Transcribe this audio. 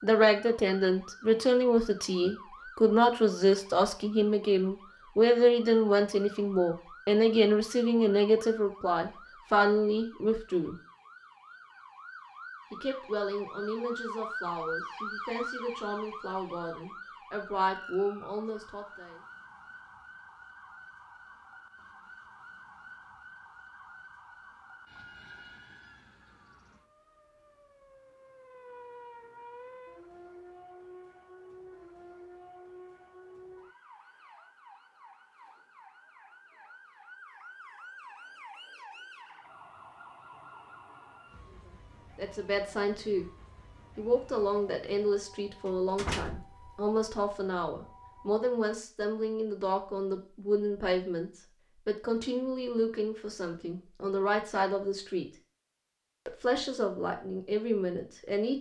The ragged attendant, returning with the tea, could not resist asking him again whether he didn't want anything more, and again receiving a negative reply, finally withdrew. He kept dwelling on images of flowers. He fancied a charming flower garden, a bright, warm, almost hot day. That's a bad sign too. He walked along that endless street for a long time, almost half an hour, more than once stumbling in the dark on the wooden pavement, but continually looking for something on the right side of the street. Flashes of lightning every minute, and each